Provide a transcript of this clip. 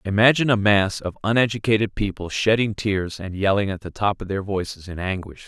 Imagine a mass of uneducated people shedding tears and yelling at the top of their voices in anguish.